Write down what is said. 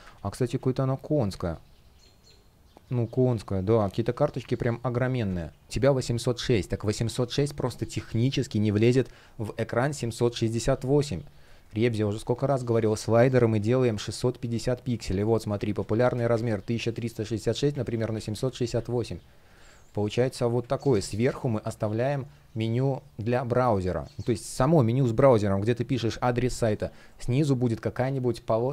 А, кстати, какое-то оно конское. Ну, конское, да. Какие-то карточки прям огроменные. У тебя 806. Так 806 просто технически не влезет в экран 768. Ребзя уже сколько раз говорил, слайдеры мы делаем 650 пикселей. Вот, смотри, популярный размер 1366, например, на 768. Получается вот такое. Сверху мы оставляем меню для браузера. То есть само меню с браузером, где ты пишешь адрес сайта. Снизу будет какая-нибудь полоска.